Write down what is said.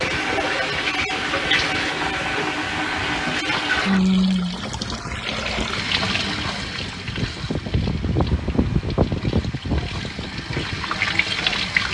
(no speech)